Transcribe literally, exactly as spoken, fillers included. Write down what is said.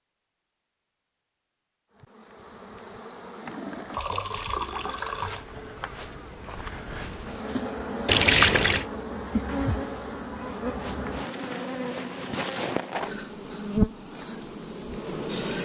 (no speech)